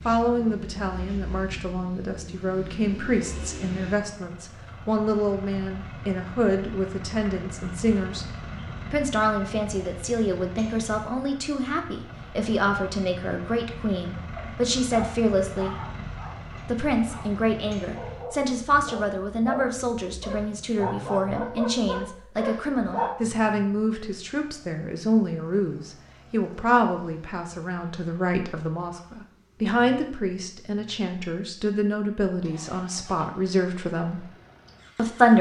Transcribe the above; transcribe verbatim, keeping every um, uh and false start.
Following the battalion that marched along the dusty road came priests in their vestments, one little old man in a hood with attendants and singers. Prince Darling fancied that Celia would think herself only too happy if he offered to make her a great queen, but she said fearlessly. The prince, in great anger, sent his foster brother with a number of soldiers to bring his tutor before him, in chains, like a criminal. His having moved his troops there is only a ruse. He will probably pass around to the right of the Moskva. Behind the priest and a chanter stood the notabilities on a spot reserved for them. A thunder